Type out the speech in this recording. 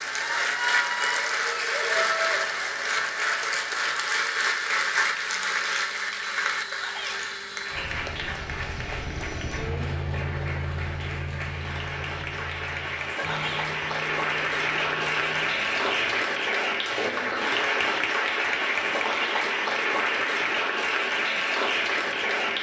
(no speech)